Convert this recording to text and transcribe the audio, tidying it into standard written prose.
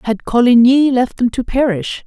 Had Coligny left them to perish?